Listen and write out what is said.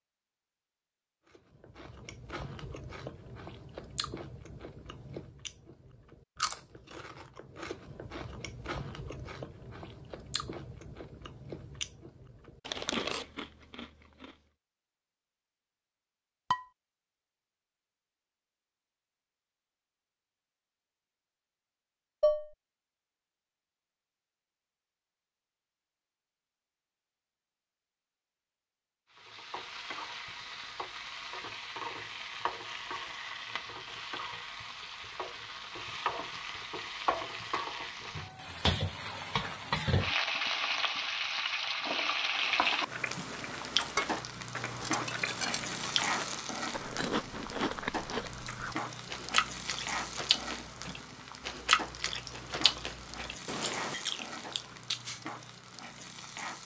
(no speech)